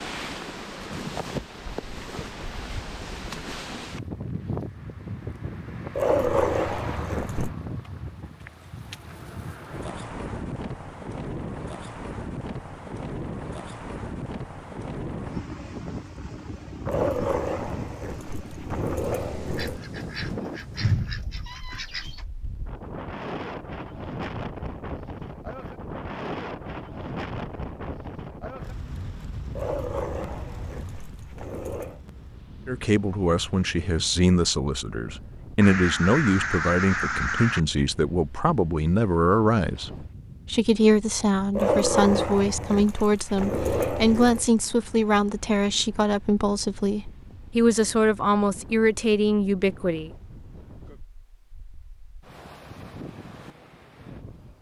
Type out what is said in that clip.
Cable to us when she has seen the solicitors, and it is no use providing for contingencies that will probably never arise. She could hear the sound of her son's voice coming towards them, and glancing swiftly round the terrace, she got up impulsively. He was a sort of almost irritating ubiquity.